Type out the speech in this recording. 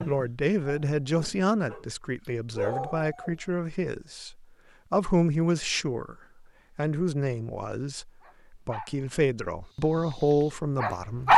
Lord David had Josiana discreetly observed by a creature of his, of whom he was sure, and whose name was Barkilphedro, bore a hole from the bottom